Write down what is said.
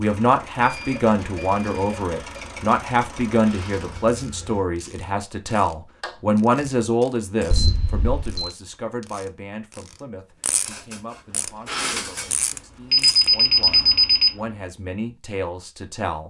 We have not half begun to wander over it, not half begun to hear the pleasant stories it has to tell. When one is as old as this, for Milton was discovered by a band from Plymouth who came up the Neponset River in 1621, one has many tales to tell.